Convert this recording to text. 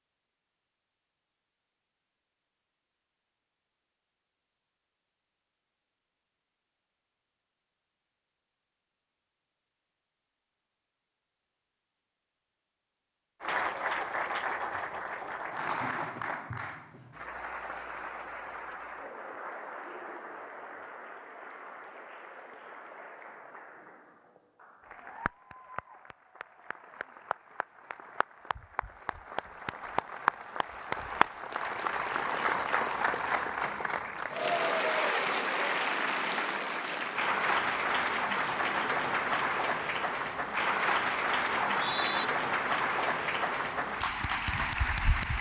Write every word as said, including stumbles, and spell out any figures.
(no speech)